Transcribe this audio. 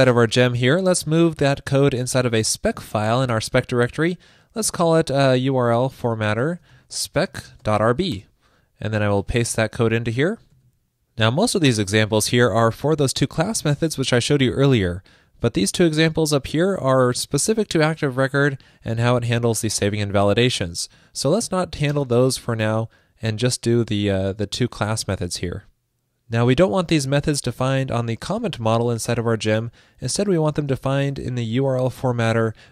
Out of our gem here, let's move that code inside of a spec file in our spec directory. Let's call it URL formatter spec.rb. And then I will paste that code into here. Now most of these examples here are for those two class methods which I showed you earlier. But these two examples up here are specific to Active Record and how it handles the saving invalidations. So let's not handle those for now and just do the two class methods here. Now we don't want these methods defined on the comment model inside of our gem. Instead we want them defined in the URL formatter